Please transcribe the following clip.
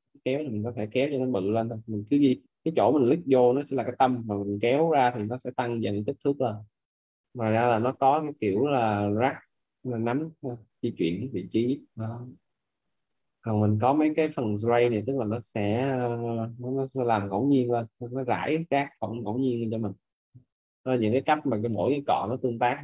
kéo thì mình có thể kéo cho nó bự lên thôi, mình cứ ghi cái chỗ mình click vô nó sẽ là cái tâm, mà mình kéo ra thì nó sẽ tăng dần kích thước lên. Ngoài ra là nó có cái kiểu là drag, là nắm di chuyển vị trí đó. Còn mình có mấy cái phần ray này, tức là nó sẽ làm ngẫu nhiên lên, nó rải các ngẫu nhiên cho mình. Đó là những cái cách mà mỗi cái cọ nó tương tác.